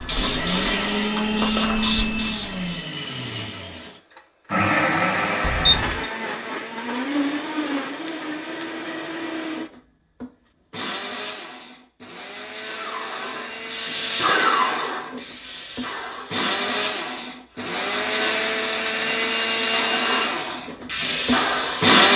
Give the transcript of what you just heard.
(no speech)